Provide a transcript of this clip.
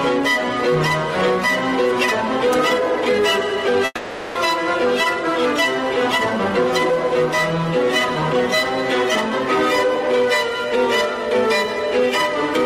(no speech)